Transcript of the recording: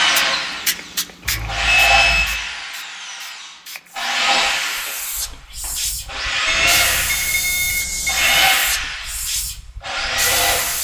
(no speech)